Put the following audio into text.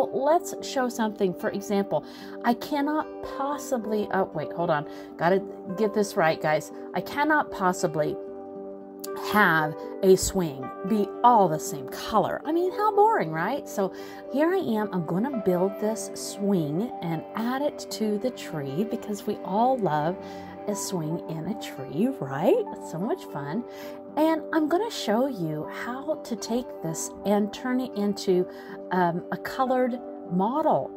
Let's show something. For example, I cannot possibly, oh wait, hold on. Gotta get this right, guys. I cannot possibly have a swing be all the same color. I mean, how boring, right? So here I am. I'm going to build this swing and add it to the tree because we all love a swing in a tree, right? It's so much fun. And I'm going to show you how to take this and turn it into a colored model.